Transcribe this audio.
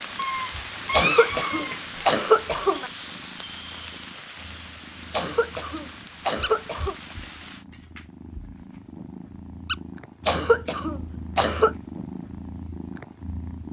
(no speech)